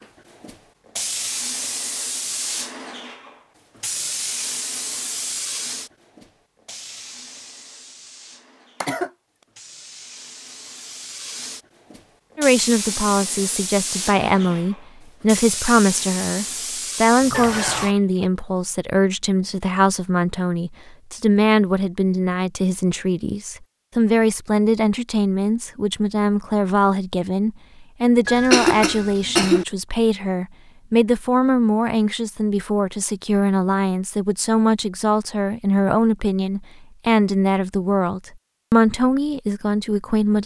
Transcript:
Consideration of the policy suggested by Emily, and of his promise to her, Valancourt restrained the impulse that urged him to the house of Montoni to demand what had been denied to his entreaties. Some very splendid entertainments which Madame Clairval had given, and the general adulation which was paid her, made the former more anxious than before to secure an alliance that would so much exalt her in her own opinion and in that of the world. Montoni is gone to acquaint Madame